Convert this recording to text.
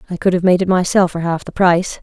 I could have made it myself for half the price.